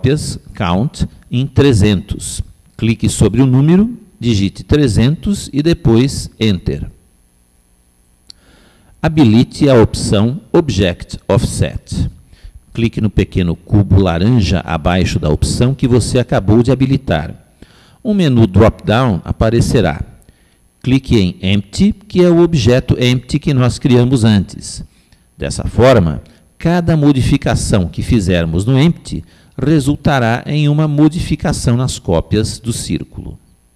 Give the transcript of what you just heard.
cópias, count, em 300. Clique sobre o número, digite 300 e depois Enter. Habilite a opção Object Offset. Clique no pequeno cubo laranja abaixo da opção que você acabou de habilitar. Um menu drop-down aparecerá. Clique em Empty, que é o objeto Empty que nós criamos antes. Dessa forma, cada modificação que fizermos no Empty resultará em uma modificação nas cópias do círculo.